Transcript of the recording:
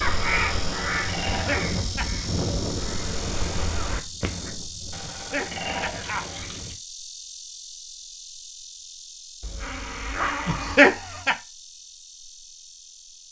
(no speech)